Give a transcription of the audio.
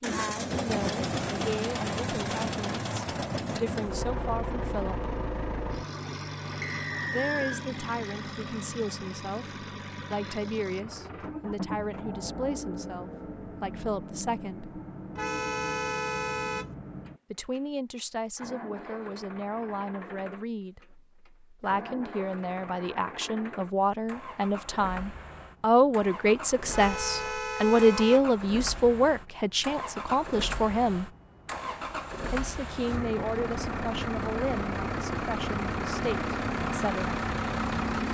He had, a gay and open countenance, differing so far from Philip. There is the tyrant who conceals himself, like Tiberius, and the tyrant who displays himself, like Philip II. Between the interstices of wicker was a narrow line of red reed, blackened here and there by the action of water and of time. Oh, what a great success, and what a deal of useful work had chance accomplished for him! Hence the king may order the suppression of a limb, not the suppression of the state, etc.